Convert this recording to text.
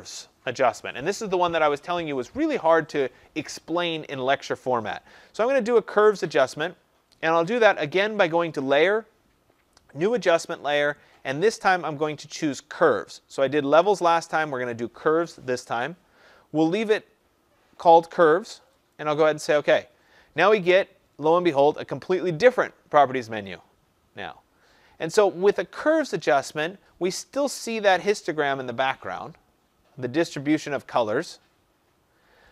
adjustment. And this is the one that I was telling you was really hard to explain in lecture format. So I'm going to do a curves adjustment, and I'll do that again by going to Layer, New Adjustment Layer, and this time I'm going to choose Curves. So I did Levels last time, we're going to do Curves this time. We'll leave it called Curves, and I'll go ahead and say OK. Now we get, lo and behold, a completely different Properties menu now. And so with a curves adjustment, we still see that histogram in the background, the distribution of colors.